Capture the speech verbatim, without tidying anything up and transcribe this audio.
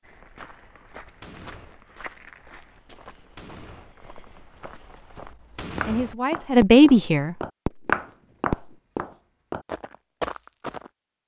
And his wife had a baby here.